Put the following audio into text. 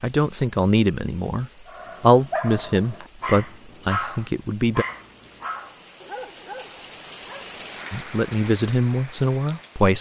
I don't think I'll need him anymore. I'll miss him, but I think it would be better. Let me visit him once in a while? Twice.